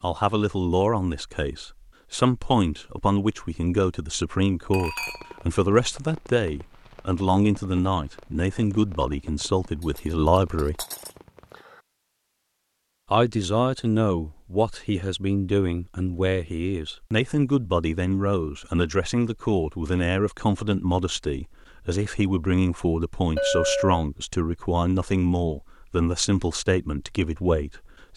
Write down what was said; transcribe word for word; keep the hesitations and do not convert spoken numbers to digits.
I'll have a little law on this case, some point upon which we can go to the Supreme Court. And for the rest of that day, and long into the night, Nathan Goodbody consulted with his library. I desire to know what he has been doing and where he is. Nathan Goodbody then rose, and addressing the court with an air of confident modesty, as if he were bringing forward a point so strong as to require nothing more than the simple statement to give it weight,